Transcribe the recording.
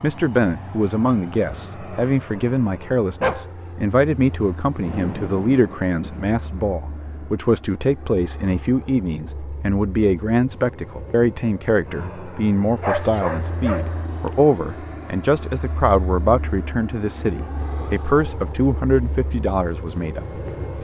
Mr. Bennett, who was among the guests, having forgiven my carelessness, invited me to accompany him to the Liederkranz masked ball, which was to take place in a few evenings and would be a grand spectacle, very tame character, being more for style than speed, were over, and just as the crowd were about to return to the city, a purse of $250 was made up.